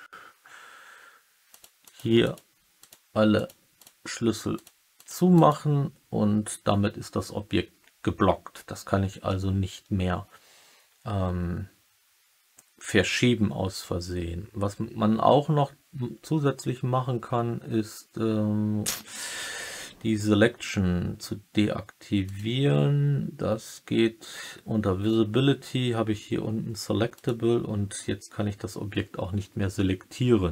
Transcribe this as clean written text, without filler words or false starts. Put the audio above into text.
hier alle Schlüssel zumachen und damit ist das Objekt geblockt. Das kann ich also nicht mehr verschieben aus Versehen. Was man auch noch zusätzlich machen kann, ist die Selection zu deaktivieren. Das geht unter Visibility, habe ich hier unten Selectable und jetzt kann ich das Objekt auch nicht mehr selektieren.